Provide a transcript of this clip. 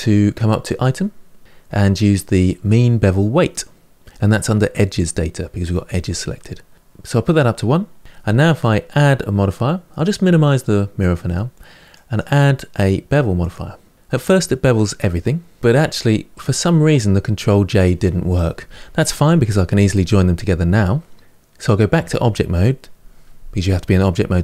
to come up to Item and use the mean bevel weight, and that's under Edges data because we've got edges selected. So I'll put that up to 1, and now if I add a modifier, I'll just minimize the mirror for now and add a bevel modifier. At first it bevels everything, but actually for some reason the Ctrl J didn't work. That's fine because I can easily join them together now. So I'll go back to object mode, because you have to be in object mode